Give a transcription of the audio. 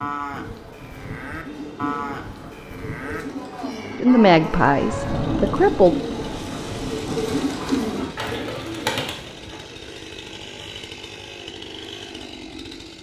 And the magpies, the crippled.